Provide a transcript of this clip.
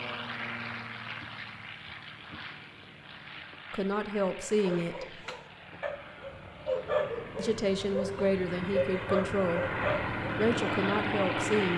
Could not help seeing it. Agitation was greater than he could control. Rachel could not help seeing